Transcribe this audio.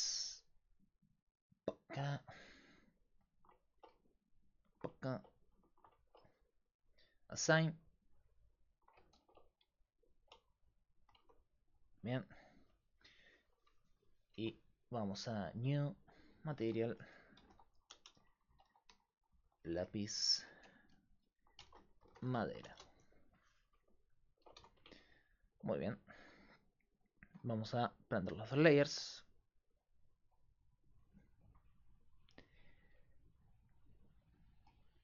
assign. Bien, y vamos a new material, lápiz madera. Muy bien, vamos a prender los layers.